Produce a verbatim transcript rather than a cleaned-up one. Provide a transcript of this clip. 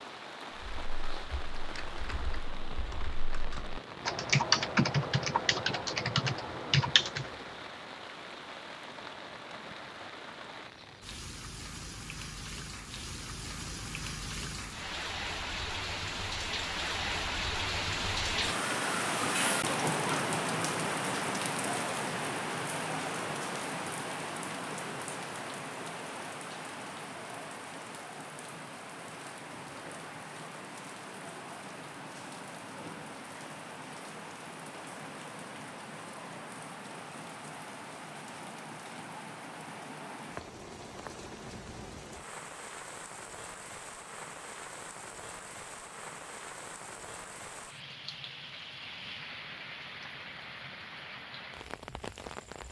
(no speech)